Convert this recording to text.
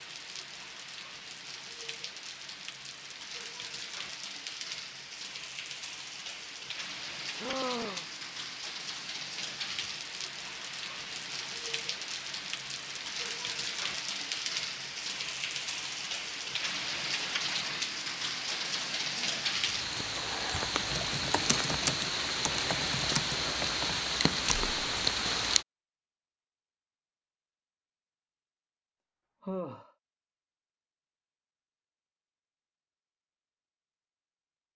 (no speech)